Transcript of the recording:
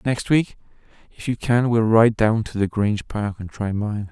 Next week, if you can, we'll ride down to the Grange Park and try mine.